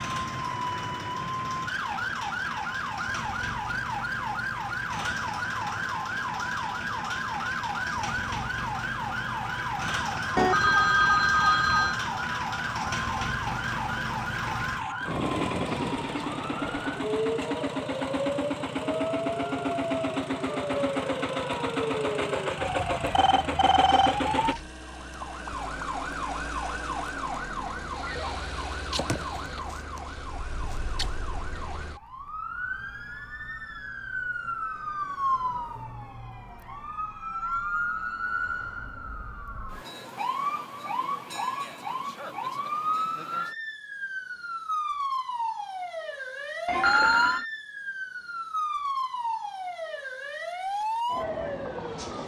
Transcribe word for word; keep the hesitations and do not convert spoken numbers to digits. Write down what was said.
(no speech)